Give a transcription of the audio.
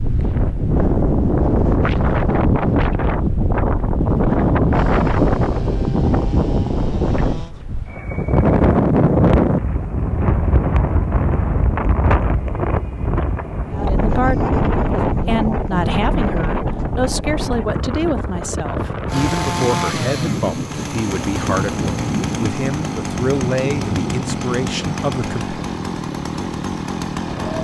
And not having her, knows scarcely what to do with myself. Even before her head had bumped, he would be hard at work. With him, the thrill lay in the inspiration of the